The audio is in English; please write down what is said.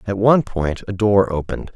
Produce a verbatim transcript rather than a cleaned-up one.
At one point, a door opened.